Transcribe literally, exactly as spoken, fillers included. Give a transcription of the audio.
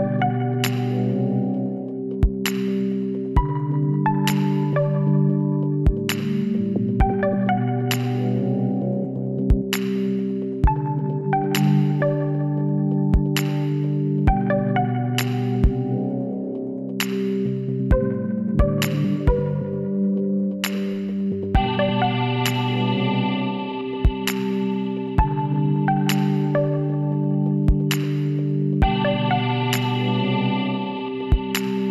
(no speech)